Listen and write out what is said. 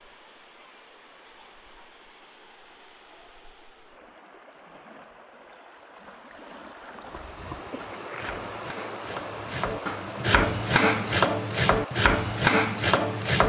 (no speech)